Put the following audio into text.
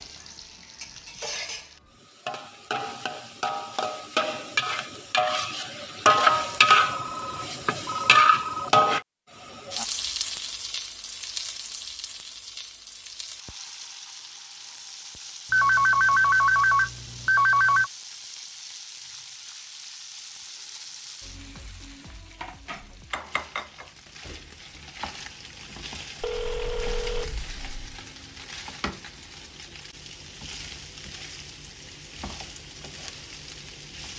(no speech)